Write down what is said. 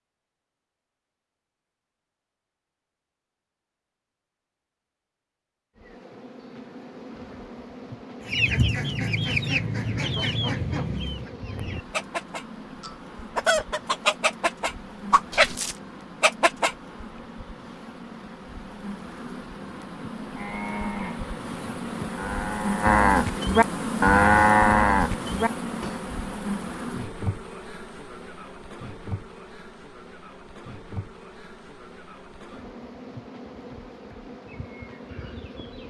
(no speech)